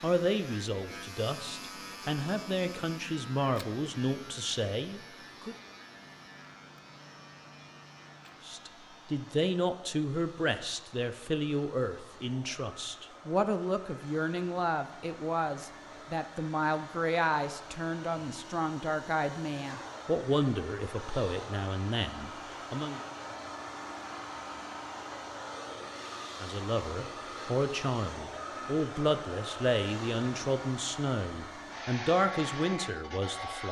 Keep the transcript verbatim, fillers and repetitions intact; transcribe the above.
Are they resolved to dust, and have their country's marvels naught to say? Did they not to her breast their filial earth entrust? What a look of yearning love it was that the mild grey eyes turned on the strong dark-eyed man. What wonder if a poet now and then, among as a lover or a child, all bloodless lay the untrodden snow, and dark as winter was the flood.